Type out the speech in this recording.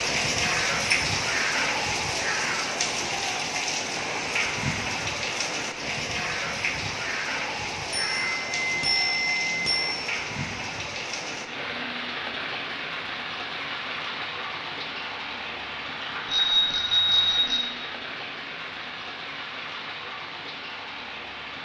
(no speech)